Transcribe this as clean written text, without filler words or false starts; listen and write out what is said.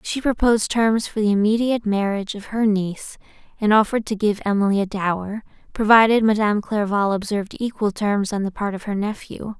She proposed terms for the immediate marriage of her niece and offered to give Emily a dower, provided Madame Clerval observed equal terms on the part of her nephew.